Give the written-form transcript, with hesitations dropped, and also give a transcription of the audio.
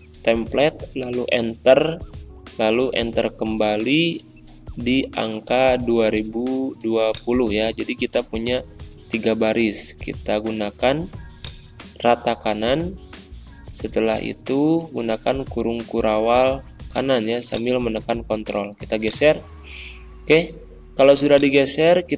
template, lalu enter kembali di angka 2020 ya. Jadi kita punya 3 baris. Kita gunakan rata kanan, setelah itu gunakan kurung kurawal kanan ya, sambil menekan kontrol. Kita geser. Oke, kalau sudah digeser